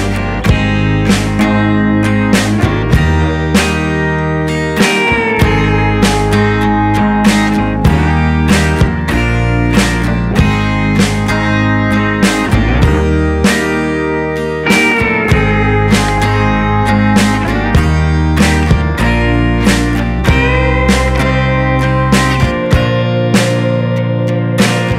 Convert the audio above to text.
(no speech)